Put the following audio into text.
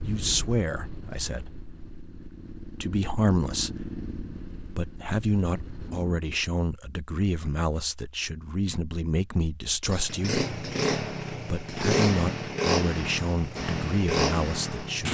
"You swear," I said, "to be harmless; but have you not already shown a degree of malice that should reasonably make me distrust you?"